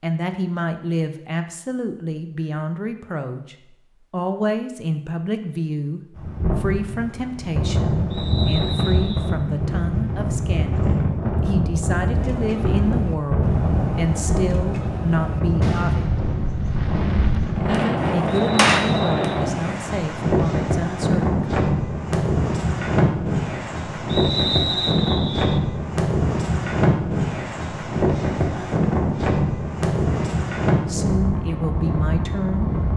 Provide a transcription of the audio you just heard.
and that he might live absolutely beyond reproach, always in public view, free from temptation, and free from the tongue of scandal. He decided to live in the world and still not be of it. A good moral road is not safe upon its uncertain path. Soon it will be my turn